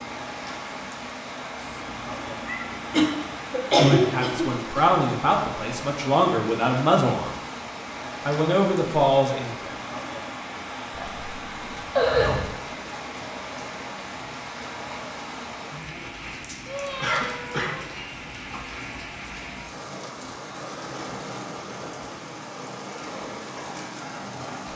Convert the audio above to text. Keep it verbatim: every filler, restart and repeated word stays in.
The red cats went prowling about the place much longer without a muzzle on. I went over the falls and